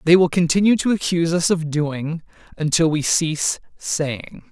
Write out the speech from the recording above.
they will continue to accuse us of doing until we cease saying.